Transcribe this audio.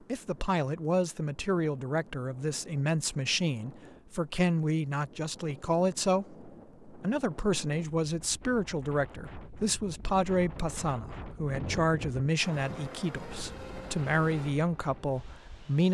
If the pilot was the material director of this immense machine, for can we not justly call it so? Another personage was its spiritual director. This was Padre Passanha, who had charge of the mission at Iquitos, to marry the young couple Mina